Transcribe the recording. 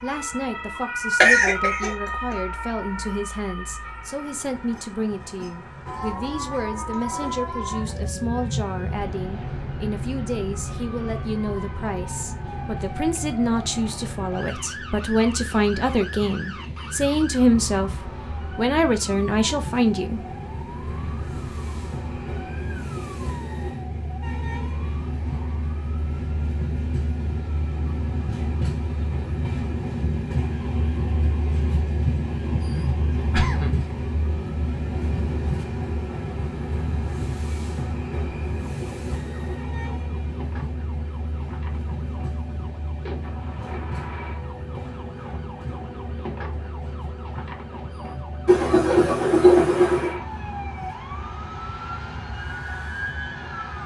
Last night the fox's liver that you required fell into his hands, so he sent me to bring it to you." With these words, the messenger produced a small jar, adding, "In a few days he will let you know the price." But the prince did not choose to follow it, but went to find other game, saying to himself, "When I return, I shall find you."